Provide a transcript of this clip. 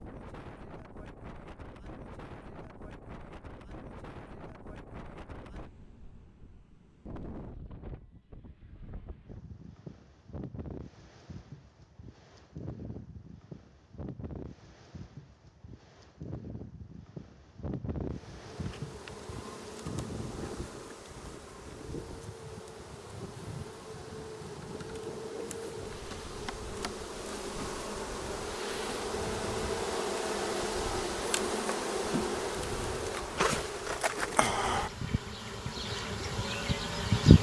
(no speech)